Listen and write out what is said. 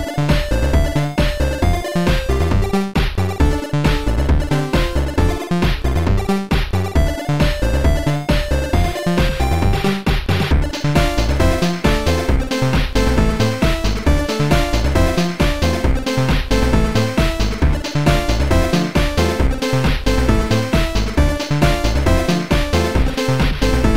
(no speech)